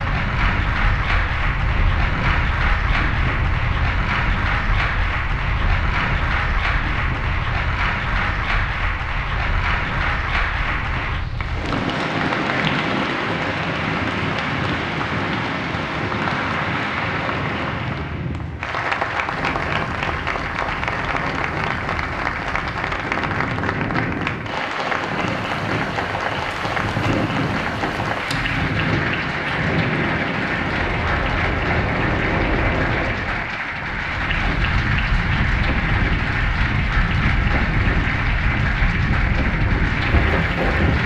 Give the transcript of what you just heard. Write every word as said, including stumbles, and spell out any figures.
(no speech)